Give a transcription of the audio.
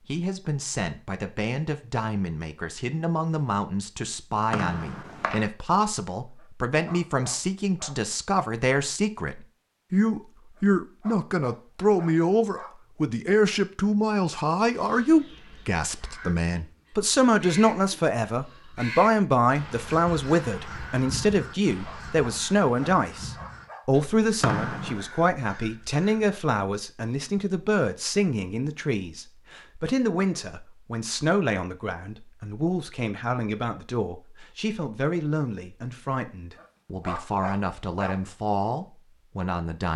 He has been sent by the band of diamond makers hidden among the mountains to spy on me, and if possible, prevent me from seeking to discover their secret. You're not gonna throw me over with the airship 2 miles high, are you? Gasped the man. But summer does not last forever, and by the flowers withered, and instead of dew, there was snow and ice. All through the summer, she was quite happy, tending her flowers and listening to the birds singing in the trees. But in the winter, when snow lay on the ground and wolves came howling about the door, she felt very lonely and frightened. "We'll be far enough to let him fall," went on the